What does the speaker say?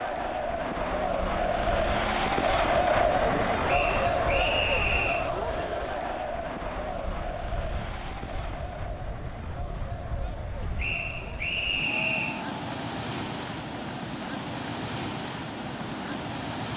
(no speech)